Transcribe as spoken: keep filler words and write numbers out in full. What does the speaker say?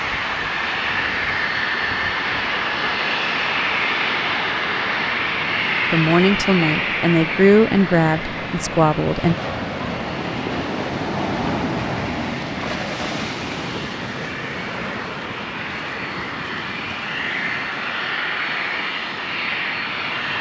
From morning till night, and they grew and grabbed and squabbled and